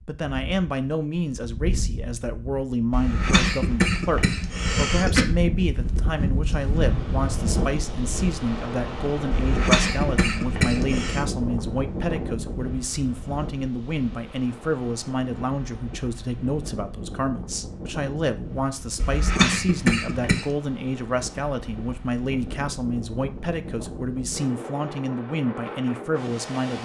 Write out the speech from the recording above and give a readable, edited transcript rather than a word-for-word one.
But then I am by no means as racy as that worldly-minded government clerk, or perhaps it may be that the time in which I live wants the spice and seasoning of that golden age of rascality in which my Lady Castlemaine's white petticoats were to be seen flaunting in the wind by any frivolous-minded lounger who chose to take notes about those garments. Which I live wants the spice and seasoning of that golden age of rascality in which my Lady Castlemaine's white petticoats were to be seen flaunting in the wind by any frivolous-minded